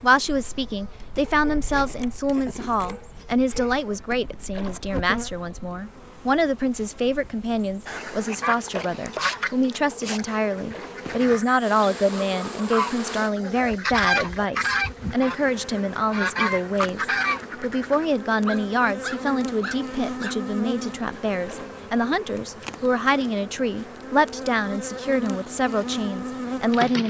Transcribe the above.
While she was speaking, they found themselves in Sulayman's hall, and his delight was great at seeing his dear master once more. One of the prince's favourite companions was his foster brother, whom he trusted entirely, but he was not at all a good man, and gave Prince Darling very bad advice, and encouraged him in all his evil ways. But before he had gone many yards he fell into a deep pit which had been made to trap bears, and the hunters, who were hiding in a tree, leapt down and secured him with several chains, and led him